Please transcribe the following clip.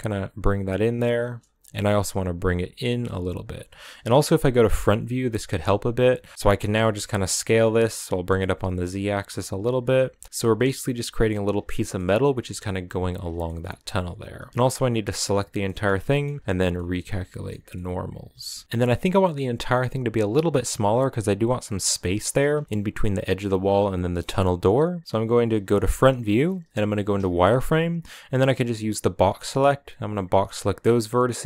kind of bring that in there. And I also want to bring it in a little bit. And also if I go to front view, this could help a bit. So I can now just kind of scale this. So I'll bring it up on the Z-axis a little bit. So we're basically just creating a little piece of metal, which is kind of going along that tunnel there. And also I need to select the entire thing and then recalculate the normals. And then I think I want the entire thing to be a little bit smaller because I do want some space there in between the edge of the wall and then the tunnel door. So I'm going to go to front view and I'm going to go into wireframe. And then I can just use the box select. I'm going to box select those vertices.